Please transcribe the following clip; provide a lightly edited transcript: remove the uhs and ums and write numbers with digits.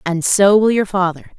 and so will your Father